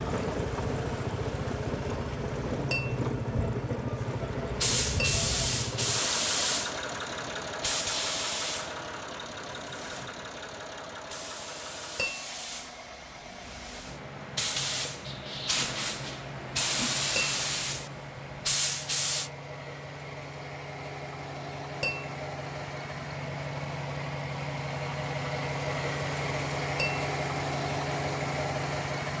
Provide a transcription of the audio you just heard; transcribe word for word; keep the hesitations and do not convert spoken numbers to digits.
(no speech)